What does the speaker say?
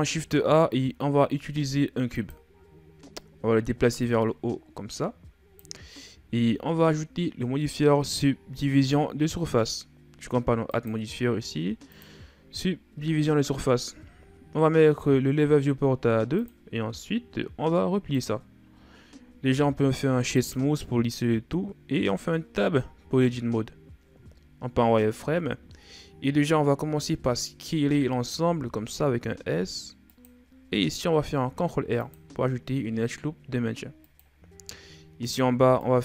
Shift A et on va utiliser un cube. On va le déplacer vers le haut comme ça. Et on va ajouter le modifier subdivision de surface. Je compare notre add modifier ici. Subdivision de surface. On va mettre le level viewport à 2. Et ensuite, on va replier ça. Déjà, on peut faire un shade smooth pour lisser le tout. Et on fait un tab pour edit mode. On peut en wireframe. Et déjà, on va commencer par scaler l'ensemble comme ça avec un S. Et ici, on va faire un CTRL R pour ajouter une edge loop de maintien. Ici en bas, on va